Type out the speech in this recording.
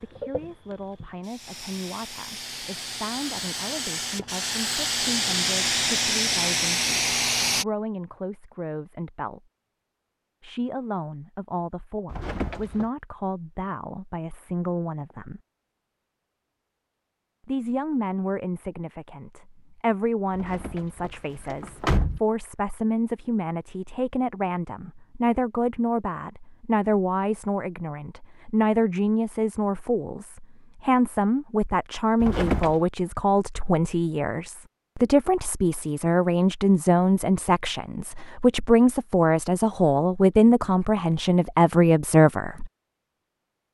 The curious little Pinus attenuata is found at an elevation of from 1,500 to 3,000 feet, growing in close groves and belts. She alone, of all the four, was not called thou by a single one of them. These young men were insignificant. Everyone has seen such faces, 4 specimens of humanity taken at random, neither good nor bad, neither wise nor ignorant, neither geniuses nor fools, handsome with that charming April which is called 20 years. The different species are arranged in zones and sections, which brings the forest as a whole within the comprehension of every observer.